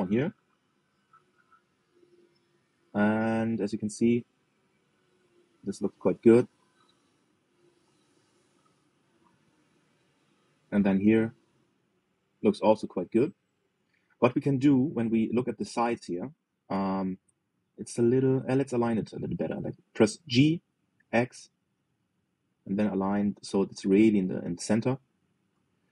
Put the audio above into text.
here. And as you can see, this looks quite good. And then here looks also quite good. What we can do when we look at the sides here, it's a little, let's align it a little better. Like press G, X, and then align so it's really in the center.